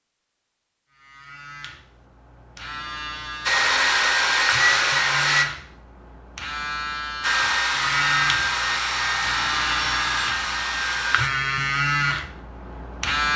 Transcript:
(no speech)